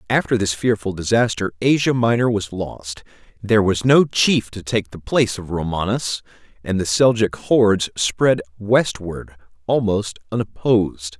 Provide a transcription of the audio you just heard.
After this fearful disaster, Asia Minor was lost. There was no chief to take the place of Romanus, and the Seljuk hordes spread westward, almost unopposed.